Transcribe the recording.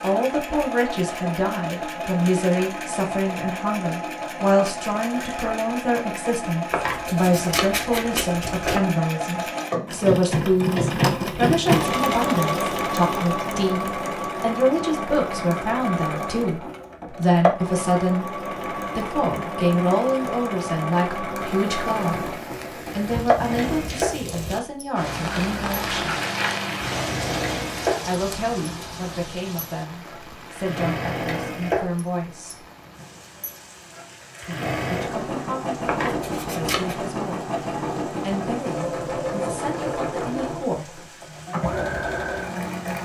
All the poor wretches can die from misery, suffering, and hunger, whilst trying to prolong their existence by the dreadful result of cannibalism. Silver spoons, provisions in abundance, chocolate, tea, and religious books were found there too. Then, of a sudden, the fog came rolling over them like a huge cloud, and they were unable to see a dozen yards in any direction. "I will tell you what became of them," said John Peters in a firm voice. And there, in the center of the inner court,